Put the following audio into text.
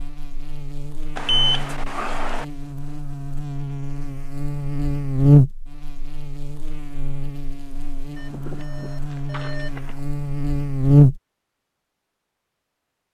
(no speech)